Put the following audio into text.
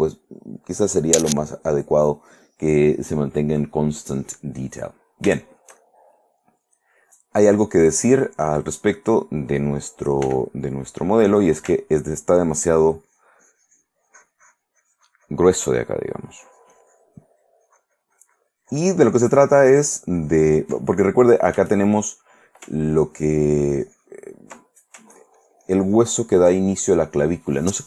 pues quizás sería lo más adecuado que se mantenga en constant detail. Bien. Hay algo que decir al respecto de nuestro modelo, y es que está demasiado grueso de acá, digamos. Y de lo que se trata es de... Porque recuerde, acá tenemos el hueso que da inicio a la clavícula. No sé